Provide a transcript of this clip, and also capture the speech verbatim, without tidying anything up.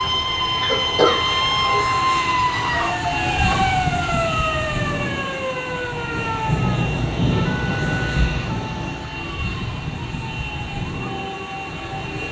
(no speech)